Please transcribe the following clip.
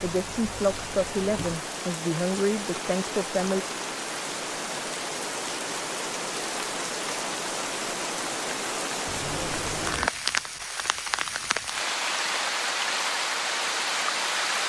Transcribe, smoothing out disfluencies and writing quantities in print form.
The guessing clock struck 11. Must be hungry, but thanks for family.